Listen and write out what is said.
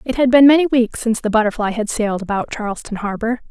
It had been many weeks since the Butterfly had sailed about Charleston Harbor,